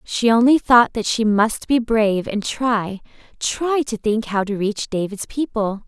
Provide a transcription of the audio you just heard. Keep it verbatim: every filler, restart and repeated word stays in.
She only thought that she must be brave and try, try to think how to reach David's people.